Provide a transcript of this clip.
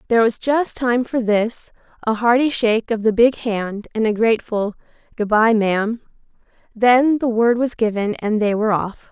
There was just time for this, a hearty shake of the big hand and a grateful "Goodbye, ma'am." Then the word was given and they were off.